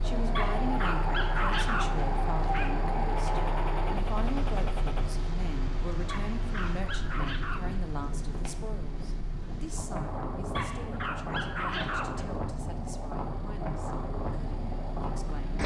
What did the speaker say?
She was riding at anchor at Carson Shore far down the coast, and a final boatfuls of men were returning from the merchantman carrying the last of the spoils. This, sire, is the story which I was obliged to tell to satisfy your highness, he explained.